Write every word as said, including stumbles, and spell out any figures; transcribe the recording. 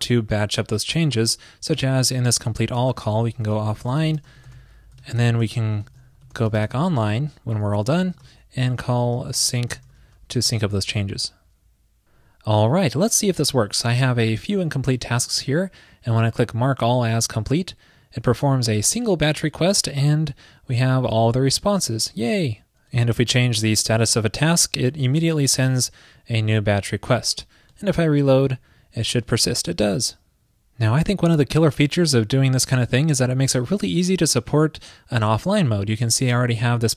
to batch up those changes, such as in this complete all call, we can go offline, and then we can go back online when we're all done and call sync to sync up those changes. All right, let's see if this works. I have a few incomplete tasks here, and when I click mark all as complete, it performs a single batch request and we have all the responses. Yay! And if we change the status of a task, it immediately sends a new batch request. And if I reload, it should persist. It does. Now, I think one of the killer features of doing this kind of thing is that it makes it really easy to support an offline mode. You can see I already have this